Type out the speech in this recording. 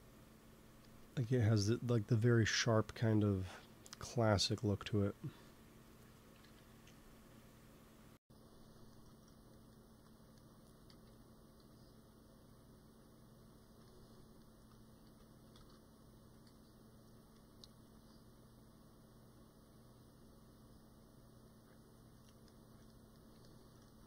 Like it has like the very sharp kind of classic look to it.